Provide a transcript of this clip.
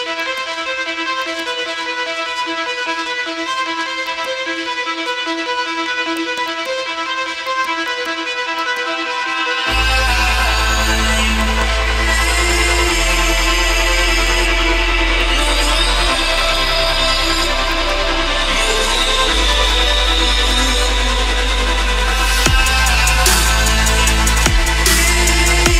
(no speech)